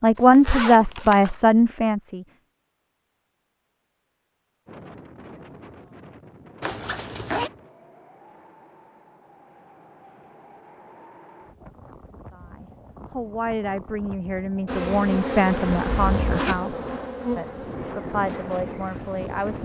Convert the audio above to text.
like one possessed by a sudden fancy. Oh, why did I bring you here to meet the warning phantom that haunts your house? Replied the voice mournfully. I was